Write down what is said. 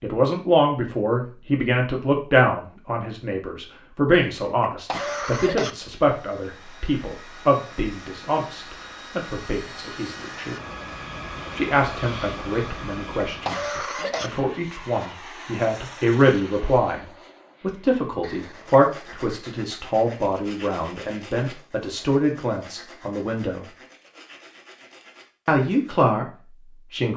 It wasn't long before he began to look down on his neighbors for being so honest, but they didn't suspect other people of being dishonest and for being so easily cheated. She asked him a great many questions, and for each one he had a ready reply. With difficulty, Clark twisted his tall body round and bent a distorted glance on the window. "Are you Clark?" she inquired.